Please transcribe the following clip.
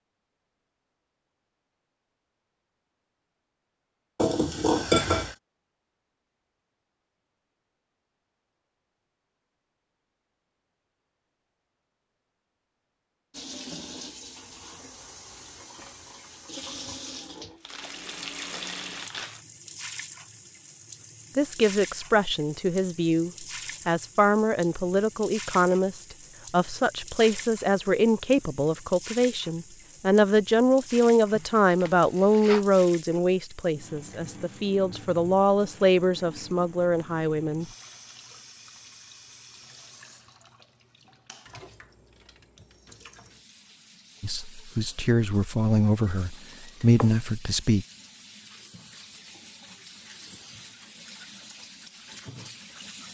This gives expression to his view, as farmer and political economist, of such places as were incapable of cultivation, and of the general feeling of the time about lonely roads and waste places as the fields for the lawless labors of smuggler and highwayman. Whose tears were falling over her, made an effort to speak.